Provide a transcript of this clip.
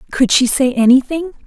Could she say anything?